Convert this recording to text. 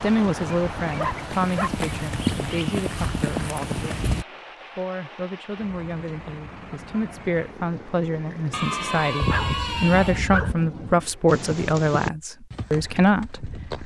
Demi was his little friend, Tommy his patron, and Daisy the comforter of all the boys. For, though the children were younger than he, his timid spirit found pleasure in their innocent society, and rather shrunk from the rough sports of the elder lads. Others cannot.